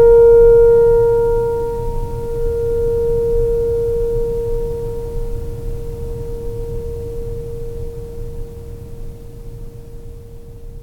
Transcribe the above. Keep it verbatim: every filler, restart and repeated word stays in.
(no speech)